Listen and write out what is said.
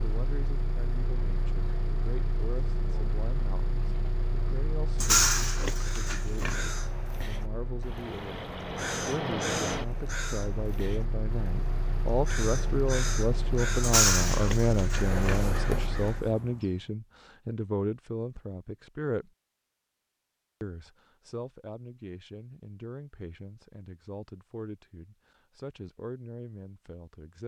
the wonders of primeval nature, the great forests and sublime mountains, the perennial springs and the great lakes, the marvels of the earth, wonders of the tropics sky by day and by night, all terrestrial and celestial phenomena are manifest in a man of such self-abnegation and devoted philanthropic spirit. Self-abnegation, enduring patience, and exalted fortitude, such as ordinary men fail to exhibit.